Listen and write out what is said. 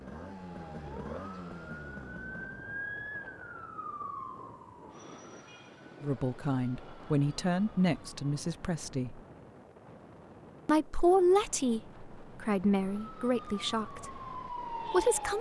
Kind when he turned next to Mrs. Presty. "My poor Letty!" cried Mary, greatly shocked. "What has come